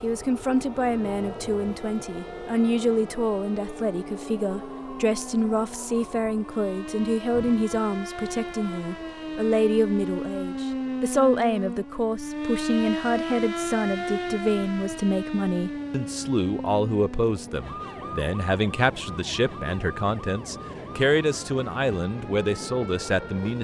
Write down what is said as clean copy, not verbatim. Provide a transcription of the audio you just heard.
He was confronted by a man of 22, unusually tall and athletic of figure, dressed in rough seafaring clothes, and who held in his arms, protecting her, a lady of middle age. The sole aim of the coarse, pushing and hard-headed son of Dick Devine was to make money. And slew all who opposed them. Then, having captured the ship and her contents, carried us to an island where they sold us at the meanest